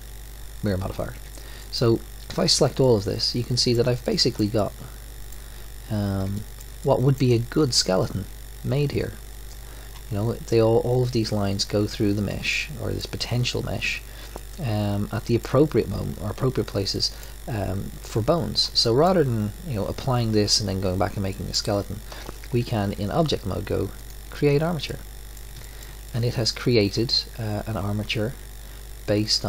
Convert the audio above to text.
mirror modifier. So if I select all of this, you can see that I've basically got what would be a good skeleton made here. You know, all of these lines go through the mesh, or this potential mesh, at the appropriate moment or appropriate places for bones. So rather than, you know, applying this and then going back and making a skeleton, we can in object mode go create armature, and it has created an armature based